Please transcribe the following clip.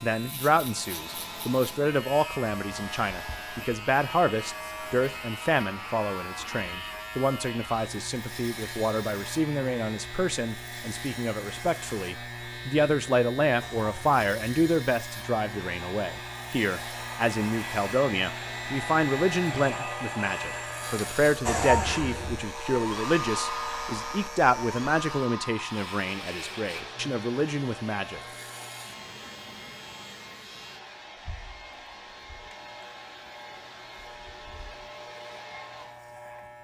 Then, drought ensues, the most dreaded of all calamities in China, because bad harvests, dearth, and famine follow in its train. The one signifies his sympathy with water by receiving the rain on his person and speaking of it respectfully. The others light a lamp or a fire and do their best to drive the rain away. Here, as in New Caledonia, we find religion blent with magic, for the prayer to the dead chief, which is purely religious, is eked out with a magical imitation of rain at his grave. Of religion with magic.